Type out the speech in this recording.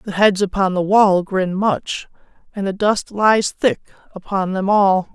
The heads upon the wall grin much, and the dust lies thick upon them all.